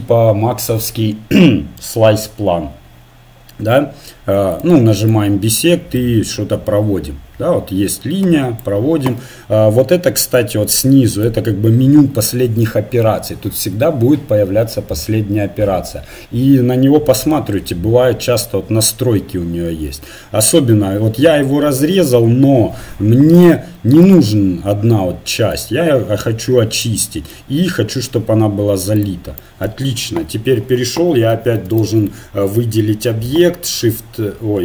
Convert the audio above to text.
по максовский слайс-план. Да? Ну, нажимаем Bisect и что-то проводим. Да, вот есть линия, проводим. Вот это, кстати, вот снизу, это как бы меню последних операций. Тут всегда будет появляться последняя операция. И на него посмотрите, бывает часто вот настройки у нее есть. Особенно, вот я его разрезал, но мне не нужен одна вот часть. Я хочу очистить и хочу, чтобы она была залита. Отлично. Теперь перешел, я опять должен выделить объект, Shift,